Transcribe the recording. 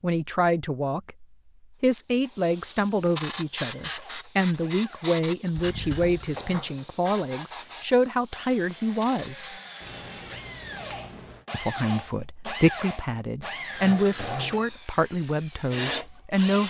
When he tried to walk, his 8 legs stumbled over each other, and the weak way in which he waved his pinching claw legs showed how tired he was. Hind foot, thickly padded, and with short, partly webbed toes, and no